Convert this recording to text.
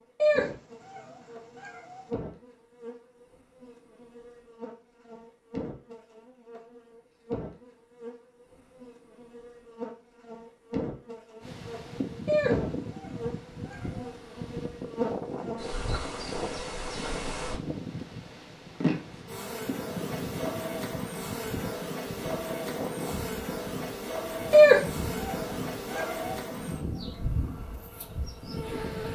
(no speech)